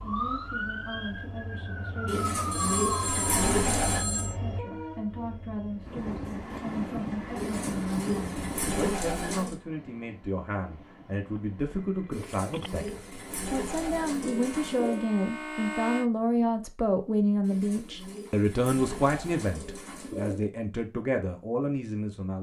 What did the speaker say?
to others of the service, etc., and talked rather mysteriously, having something an opportunity made to your hand, and it would be difficult to contrive a second. At sundown, we went ashore again, and found the Laureate's boat waiting on the beach. The return was quite an event. As they entered together, all uneasiness on our